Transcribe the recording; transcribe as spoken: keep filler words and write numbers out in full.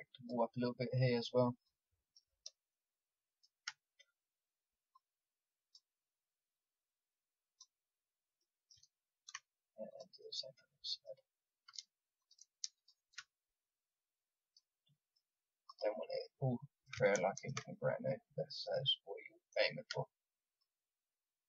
Move up a little bit here as well. And do the same from this side. Don't want it all very like it looking brand new. That's, that's what you're aiming for.